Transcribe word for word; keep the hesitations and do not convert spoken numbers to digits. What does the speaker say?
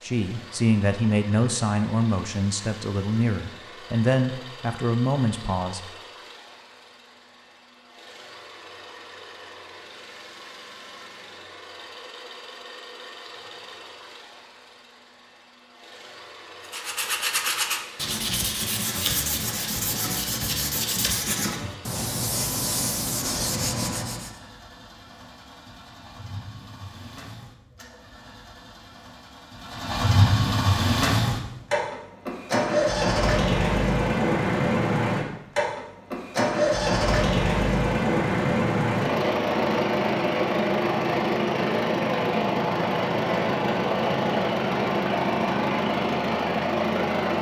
She, seeing that he made no sign or motion, stepped a little nearer, and then, after a moment's pause,